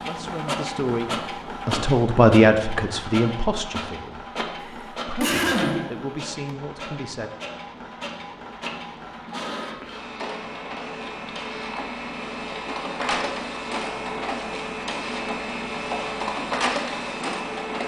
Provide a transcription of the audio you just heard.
Let's remember the story as told by the advocates for the imposture theory. It will be seen what can be said.